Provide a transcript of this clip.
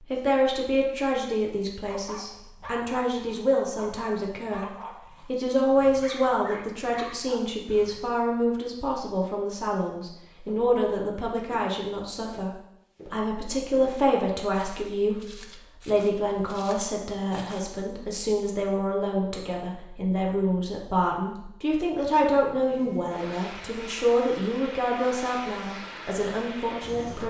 If there is to be a tragedy at these places, and tragedies will sometimes occur, it is always as well that the tragic scene should be as far removed as possible from the salons, in order that the public eye should not suffer. "I've a particular favour to ask of you," Lady Glencora said to her husband, as soon as they were alone together in their rooms at Baden. "Do you think that I don't know you well enough to be sure that you regard yourself now as an unfortunate